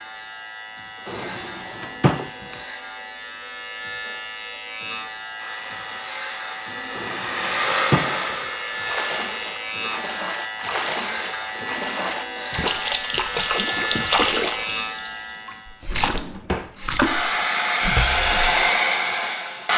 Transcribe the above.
(no speech)